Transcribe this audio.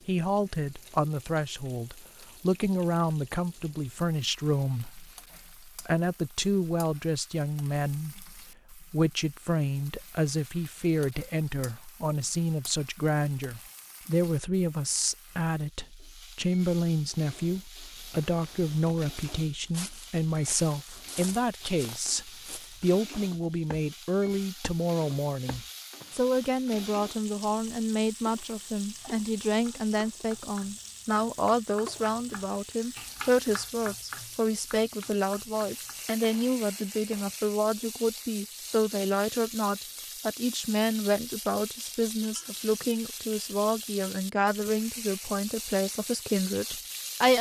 He halted on the threshold, looking around the comfortably furnished room, and at the two well-dressed young men which it framed, as if he feared to enter on a scene of such grandeur. There were 3 of us at it, Chamberlain's nephew, a doctor of no reputation, and myself. In that case, the opening will be made early tomorrow morning. So again they brought him the horn and made much of him, and he drank and then spake on. Now all those round about him heard his words, for he spake with a loud voice, and they knew what the bidding of the Lord would be, so they loitered not, but each man went about his business of looking to his war gear and gathering to the appointed place of his kindred.